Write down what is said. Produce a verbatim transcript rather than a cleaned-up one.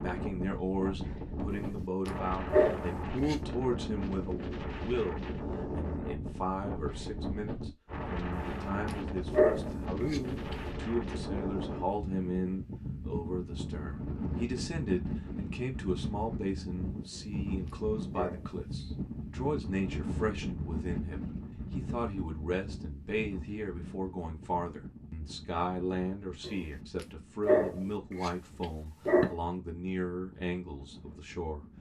backing their oars, putting the boat about. They pulled towards him with a will, and in five or six minutes from the time of his first halloo, two of the sailors hauled him in over the stern. He descended and came to a small basin of sea enclosed by the cliffs. Troy's nature freshened within him. He thought he would rest and bathe here before going farther. Sky, land, or sea, except a frill of milk-white foam along the nearer angles of the shore.